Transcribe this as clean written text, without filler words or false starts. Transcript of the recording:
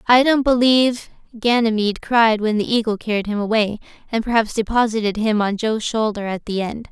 "I don't believe," Ganymede cried when the eagle carried him away, and perhaps deposited him on Joe's shoulder at the end.